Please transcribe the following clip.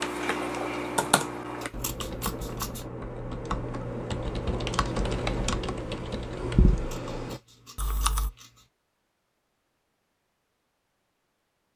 (no speech)